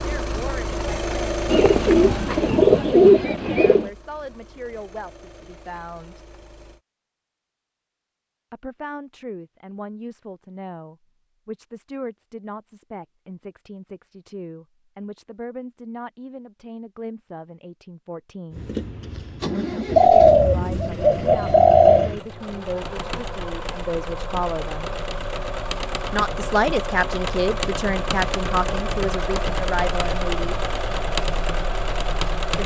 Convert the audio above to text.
They're boring. Where solid material wealth is to be found. A profound truth, and one useful to know, which the Stuarts did not suspect in 1662, and which the Bourbons did not even obtain a glimpse of in 1814. Rise like two mountains between those which precede and those which follow them. Not the slightest, Captain Kidd, returned Captain Hawkins, who was a recent arrival in Haiti.